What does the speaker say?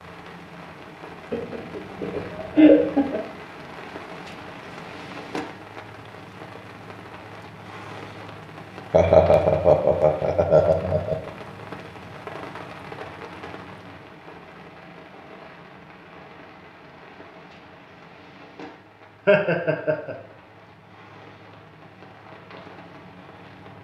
(no speech)